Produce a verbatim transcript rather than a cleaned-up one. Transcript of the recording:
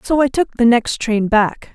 So I took the next train back.